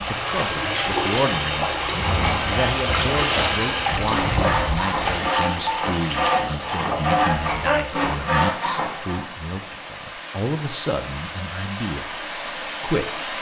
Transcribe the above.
The trouble is with the ordinary Martin is that he absorbs great quantities of micro-dense foods instead of making his diet from nuts, fruit, milk, all of a sudden an idea. Quick,